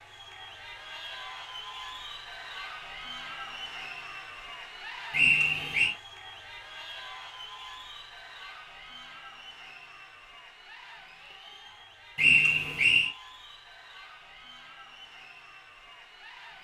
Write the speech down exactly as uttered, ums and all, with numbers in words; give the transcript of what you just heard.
(no speech)